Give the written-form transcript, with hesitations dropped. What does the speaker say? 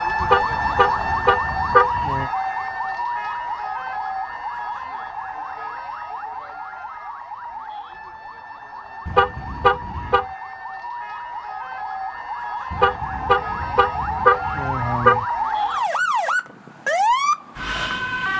(no speech)